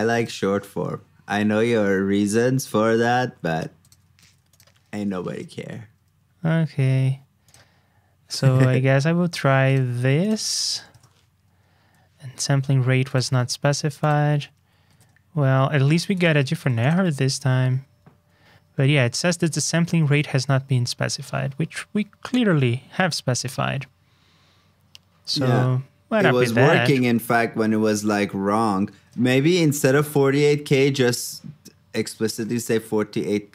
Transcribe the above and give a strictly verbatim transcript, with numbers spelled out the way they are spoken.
I like short form. I know your reasons for that, but ain't nobody care. Okay. So I guess I will try this. And sampling rate was not specified. Well, at least we got a different error this time. But yeah, it says that the sampling rate has not been specified, which we clearly have specified. So yeah. What it was working, in fact, when it was like wrong. Maybe instead of forty-eight K, just explicitly say forty-eight